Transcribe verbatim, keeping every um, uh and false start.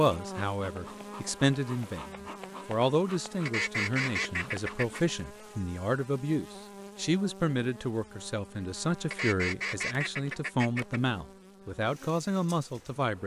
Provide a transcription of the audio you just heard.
was, however, expended in vain, for although distinguished in her nation as a proficient in the art of abuse, she was permitted to work herself into such a fury as actually to foam at the mouth, without causing a muscle to vibrate.